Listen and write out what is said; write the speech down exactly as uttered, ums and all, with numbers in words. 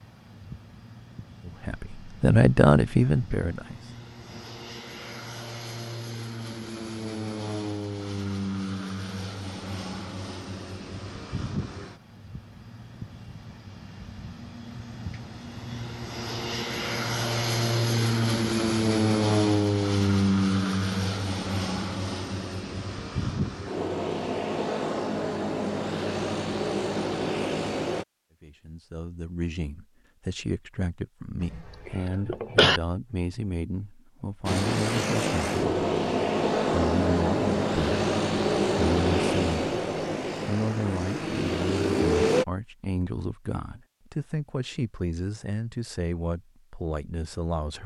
happy that I doubt if even paradise. Of the regime that she extracted from me, and the dog Maisie Maiden will find it the northern light, the archangels of God, to think what she pleases and to say what politeness allows her.